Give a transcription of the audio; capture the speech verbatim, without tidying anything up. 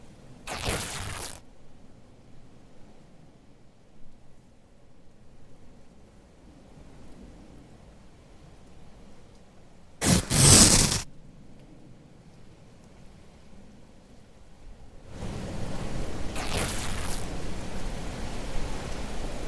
(no speech)